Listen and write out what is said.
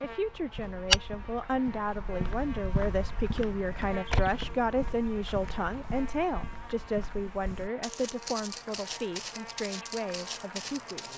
A future generation will undoubtedly wonder where this peculiar kind of thrush got its unusual tongue and tail, just as we wonder at the deformed little feet and strange ways of the cuckoo.